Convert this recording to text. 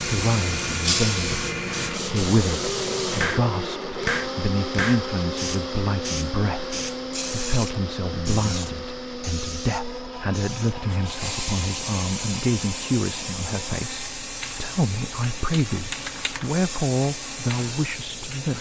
to writhe in vain. He withered, he gasped, beneath the influence of the blighting breath. He felt himself blasted into death. Hadad, lifting himself upon his arm, and gazing curiously on her face, "Tell me, I pray thee, wherefore thou wishest to live?"